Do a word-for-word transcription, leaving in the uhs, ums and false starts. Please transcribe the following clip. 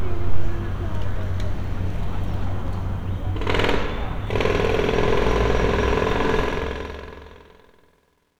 (no speech)